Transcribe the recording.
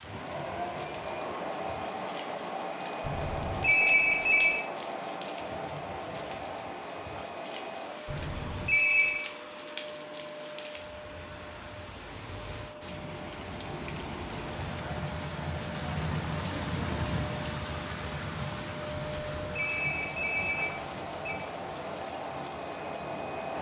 (no speech)